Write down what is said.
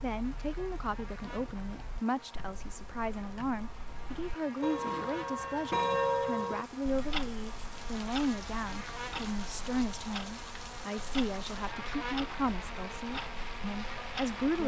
Then, taking the copybook and opening it, much to Elsie's surprise and alarm, he gave her a glance of great displeasure, turned rapidly over the leaves, then laying it down, said in his sternest tone, "I see I shall have to keep my promise, Elsie," and, as brutally